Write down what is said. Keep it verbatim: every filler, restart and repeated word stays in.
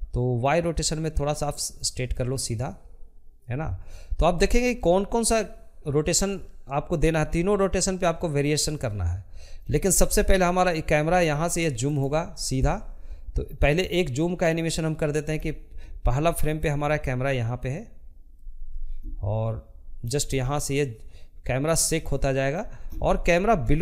तो Y rotation में थोड़ा सा आप स्ट्रेट कर लो सीधा, है ना। तो आप देखेंगे कौन कौन सा रोटेशन आपको देना है, तीनों रोटेशन पे आपको वेरिएशन करना है। लेकिन सबसे पहले हमारा कैमरा यहाँ से ये जूम होगा सीधा, तो पहले एक जूम का एनिमेशन हम कर देते हैं कि पहला फ्रेम पे हमारा कैमरा यहाँ पे है और जस्ट यहाँ से ये कैमरा शेक होता जाएगा और कैमरा बिल्कुल